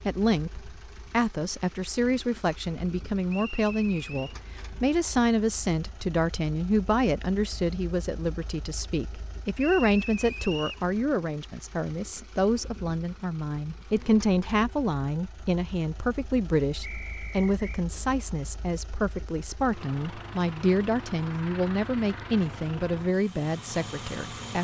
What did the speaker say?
At length Athos, after serious reflection, and becoming more pale than usual, made a sign of assent to D'Artagnan, who by it understood he was at liberty to speak. "If your arrangements at Tours are your arrangements, Aramis, those of London are mine." It contained half a line, in a hand perfectly British, and with a conciseness as perfectly Spartan. "My dear D'Artagnan, you will never make anything but a very bad secretary.